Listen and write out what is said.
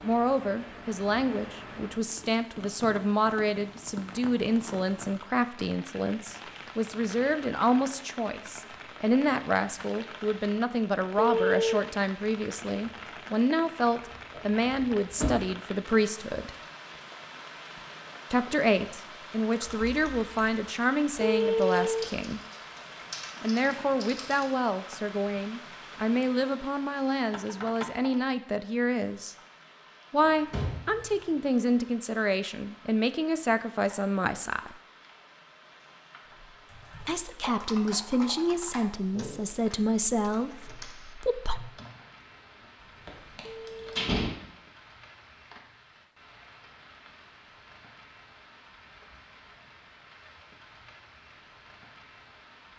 Moreover, his language, which was stamped with a sort of moderated, subdued insolence and crafty insolence, was reserved and almost choice; and in that rascal, who had been nothing but a robber a short time previously, one now felt the man who had studied for the priesthood. Chapter 8, in which the reader will find a charming saying of the last king. And therefore wit thou well, Sir Gawaine, I may live upon my lands as well as any knight that here is. Why, I'm taking things into consideration and making a sacrifice on my side. As the captain was finishing his sentence, I said to myself, "Whoop."